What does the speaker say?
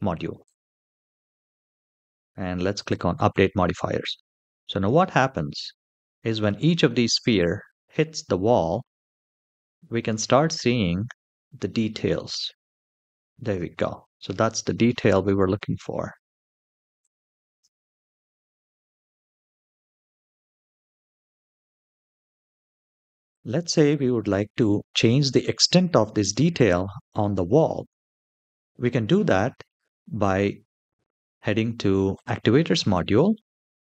module. And let's click on Update Modifiers. So now what happens is when each of these spheres hits the wall, we can start seeing the details. There we go. So that's the detail we were looking for. Let's say we would like to change the extent of this detail on the wall. We can do that by heading to Activators module